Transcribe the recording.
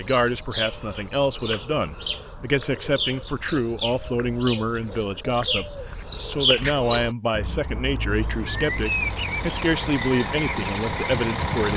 guard as perhaps nothing else would have done, against accepting for true all floating rumor and village gossip, so that now I am by second nature a true skeptic, and scarcely believe anything unless the evidence for it